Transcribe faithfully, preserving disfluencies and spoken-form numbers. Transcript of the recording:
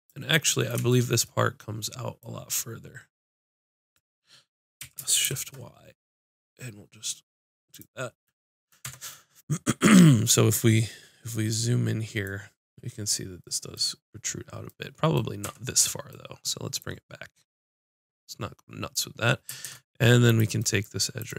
And actually, I believe this part comes out a lot further. Let's shift Y, and we'll just do that. So if we if we zoom in here, we can see that this does protrude out a bit. Probably not this far though. So let's bring it back. Let's not go nuts with that. And then we can take this edge